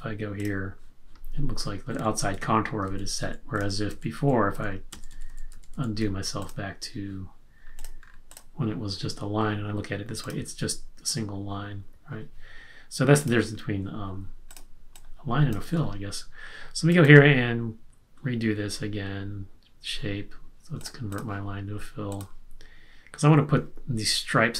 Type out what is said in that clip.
if I go here, it looks like the outside contour of it is set. Whereas if before, if I undo myself back to when it was just a line and I look at it this way, it's just a single line, right? So that's the difference between a line and a fill, I guess. So let me go here and redo this again, shape. So let's convert my line to a fill. Because I want to put these stripes